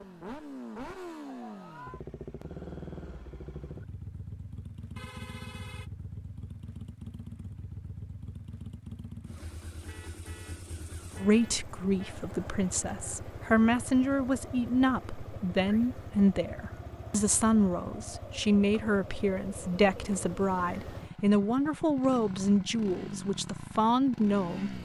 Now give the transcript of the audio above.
Great grief of the princess. Her messenger was eaten up then and there. As the sun rose, she made her appearance decked as a bride in the wonderful robes and jewels which the fond gnome